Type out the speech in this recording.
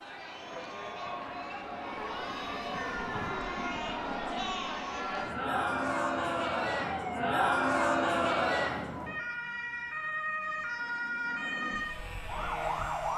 (no speech)